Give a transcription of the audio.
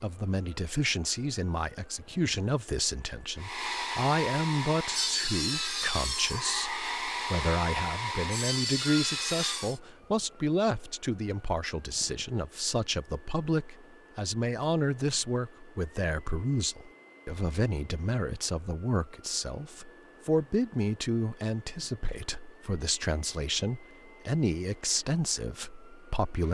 of the many deficiencies in my execution of this intention, I am but too conscious. Whether I have been in any degree successful must be left to the impartial decision of such of the public as may honor this work with their perusal. If of any demerits of the work itself, forbid me to anticipate for this translation any extensive popularity.